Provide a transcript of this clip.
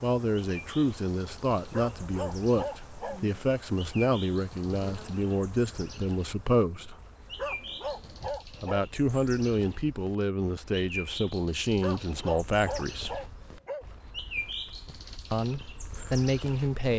While there is a truth in this thought not to be overlooked, the effects must now be recognized to be more distant than was supposed. About 200 million people live in the stage of simple machines in small factories. And making him pay